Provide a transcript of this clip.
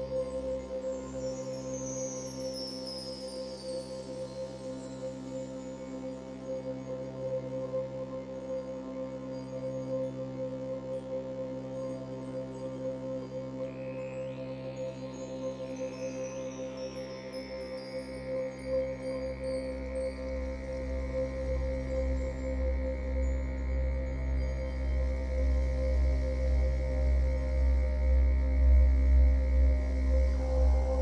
(no speech)